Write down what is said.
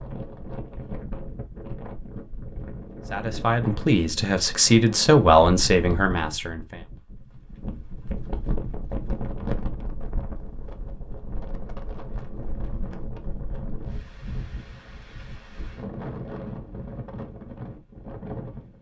satisfied and pleased to have succeeded so well in saving her master and family.